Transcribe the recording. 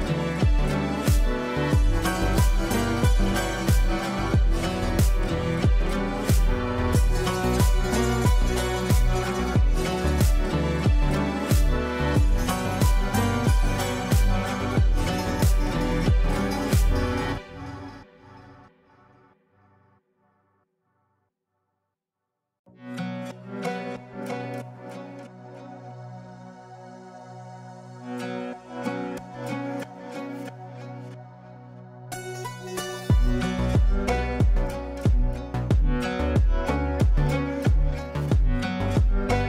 (no speech)